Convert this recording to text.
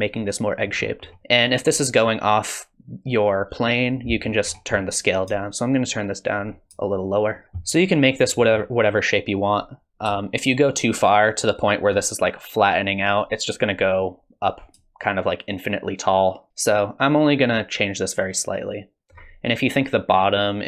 making this more egg-shaped. And if this is going off your plane, you can just turn the scale down. So I'm going to turn this down a little lower. So you can make this whatever shape you want. If you go too far to the point where this is like flattening out, it's just going to go up kind of like infinitely tall. So I'm only going to change this very slightly. And if you think the bottom